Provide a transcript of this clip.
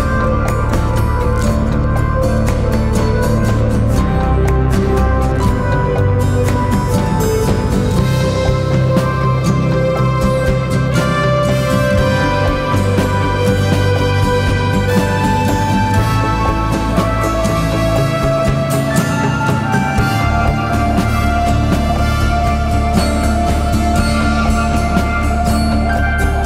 (no speech)